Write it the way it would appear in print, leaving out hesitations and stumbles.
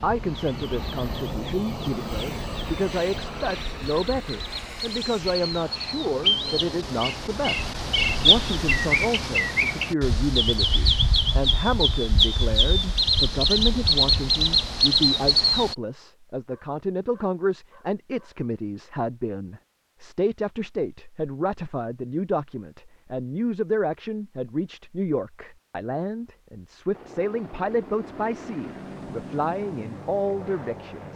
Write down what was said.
I consent to this constitution, he declared, because I expect no better, and because I am not sure that it is not the best. Washington sought also to secure unanimity, and Hamilton declared the government at Washington would be as helpless as the Continental Congress and its committees had been. State after state had ratified the new document, and news of their action had reached New York. By land and swift-sailing pilot boats by sea were flying in all directions.